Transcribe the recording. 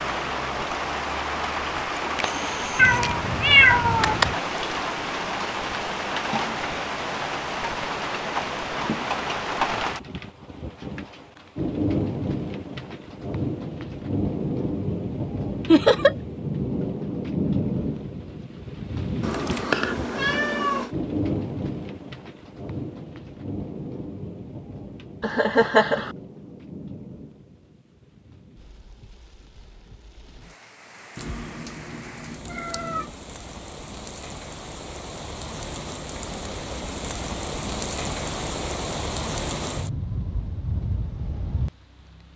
(no speech)